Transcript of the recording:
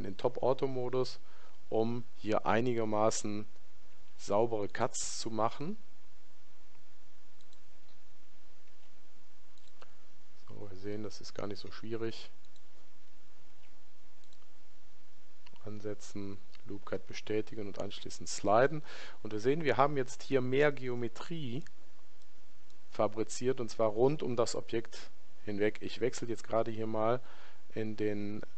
den Top-Auto-Modus, um hier einigermaßen saubere Cuts zu machen. So, wir sehen, das ist gar nicht so schwierig. Ansetzen, Loop Cut bestätigen und anschließend sliden. Und wir sehen, wir haben jetzt hier mehr Geometrie fabriziert, und zwar rund um das Objekt hinweg. Ich wechsle jetzt gerade hier mal in den